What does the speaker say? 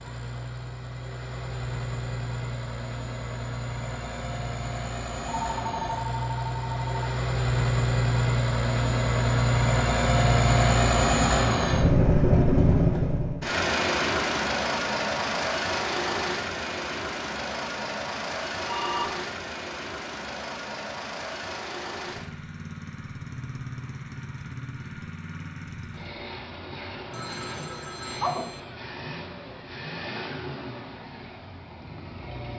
(no speech)